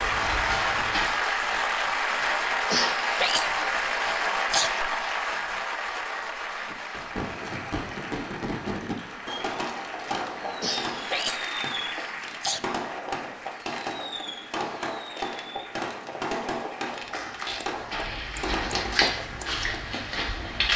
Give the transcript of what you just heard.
(no speech)